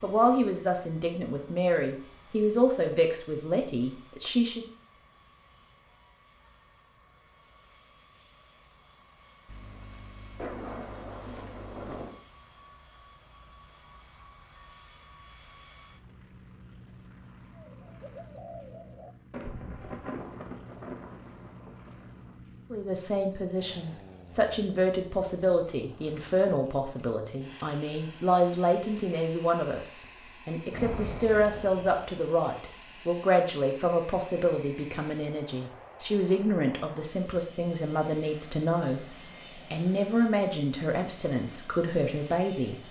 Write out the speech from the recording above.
But while he was thus indignant with Mary, he was also vexed with Letty that she should... the same position. Such inverted possibility, the infernal possibility, I mean, lies latent in every one of us, and except we stir ourselves up to the right, will gradually from a possibility become an energy. She was ignorant of the simplest things a mother needs to know, and never imagined her abstinence could hurt her baby.